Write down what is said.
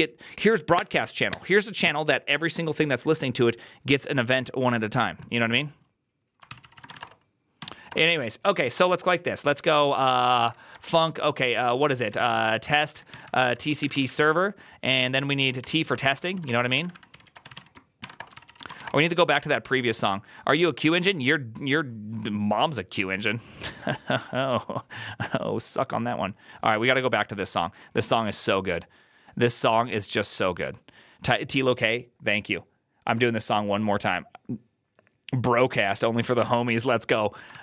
here's broadcast channel. Here's the channel that every single thing that's listening to it gets an event one at a time. You know what I mean? Anyways, okay, so let's go like this. Let's go func, okay, what is it? Test TCP server, and then we need T for testing, you know what I mean? Or we need to go back to that previous song. Are you a Q engine? Your mom's a Q engine. oh, suck on that one. All right, we got to go back to this song. This song is so good. This song is just so good. Tilo K, thank you. I'm doing this song one more time. Broadcast, only for the homies. Let's go.